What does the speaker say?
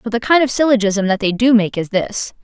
But the kind of syllogism that they do make is this: